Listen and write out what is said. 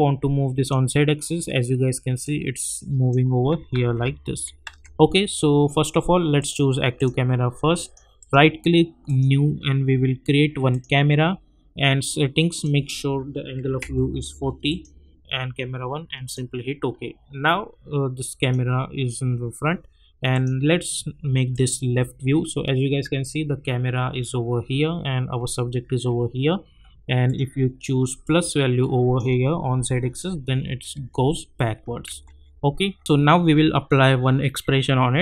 want to move this on Z axis, as you guys can see it's moving over here like this. Okay, so first of all let's choose active camera first. Right click, new, and we will create one camera. And settings, make sure the angle of view is 40 and camera 1, and simply hit OK. Now this camera is in the front, and let's make this left view. So as you guys can see, the camera is over here and our subject is over here, and if you choose plus value over here on Z axis, then it goes backwards. Okay, so now we will apply one expression on it.